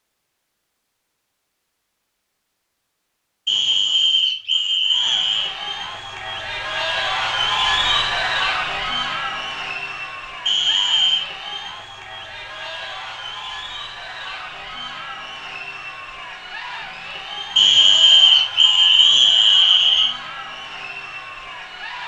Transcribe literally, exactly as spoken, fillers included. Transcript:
(no speech)